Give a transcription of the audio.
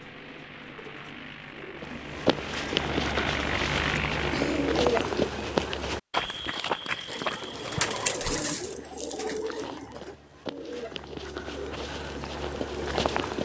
(no speech)